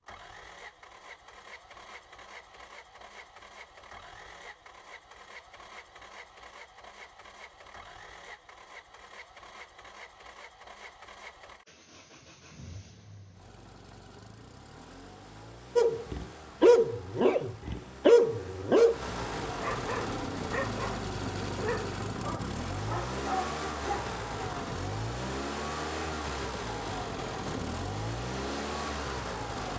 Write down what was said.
(no speech)